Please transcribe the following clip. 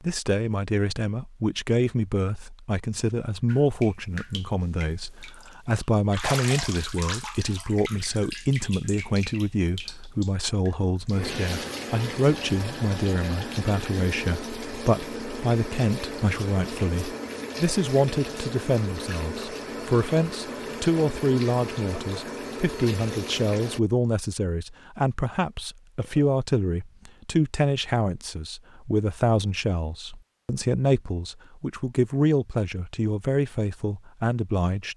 This day, my dearest Emma, which gave me birth, I consider as more fortunate than common days, as by my coming into this world it has brought me so intimately acquainted with you, who my soul holds most dear. I have wrote you, my dear Emma, about Horatia, but by the Kent I shall write fully. This is wanted to defend themselves. For offence, 2 or 3 large mortars, 1,500 shells with all necessaries, and perhaps a few artillery, 2 10-inch howitzers with 1,000 shells. At Naples, which will give real pleasure to your very faithful and obliged